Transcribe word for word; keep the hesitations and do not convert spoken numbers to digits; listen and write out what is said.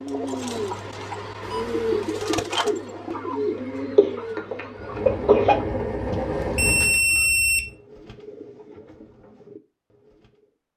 (no speech)